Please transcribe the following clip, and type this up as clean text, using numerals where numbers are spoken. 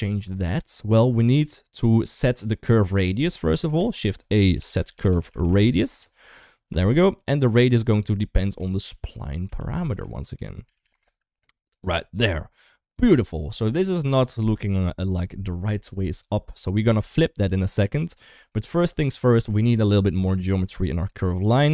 change that? Well, we need to set the curve radius first of all. Shift A, set curve radius. There we go. And the radius is going to depend on the spline parameter once again. Right there. Beautiful. So this is not looking like the right way is up. So we're going to flip that in a second. But first things first, we need a little bit more geometry in our curved line.